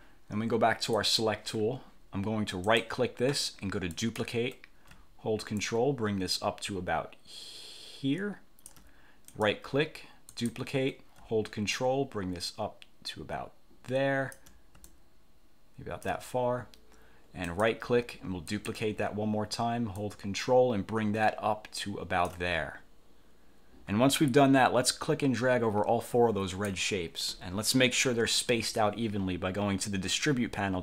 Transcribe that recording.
Then we go back to our select tool. I'm going to right click this and go to duplicate, hold Control, bring this up to about here. Right click, duplicate, hold Control, bring this up to about there, maybe about that far. And right click and we'll duplicate that one more time, hold Control and bring that up to about there. And once we've done that, let's click and drag over all 4 of those red shapes. And let's make sure they're spaced out evenly by going to the Distribute panel